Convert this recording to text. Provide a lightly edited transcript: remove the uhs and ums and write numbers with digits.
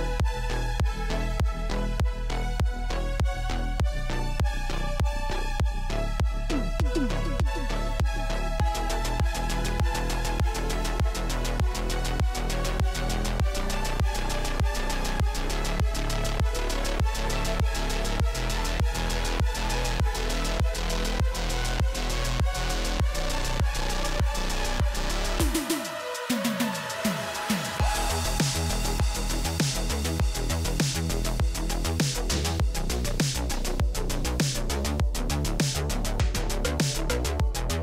(no speech)